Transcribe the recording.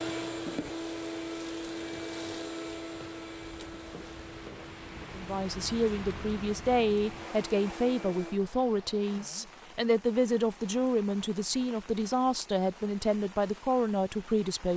Advisors hearing the previous day had gained favor with the authorities, and that the visit of the jurymen to the scene of the disaster had been intended by the coroner to predispose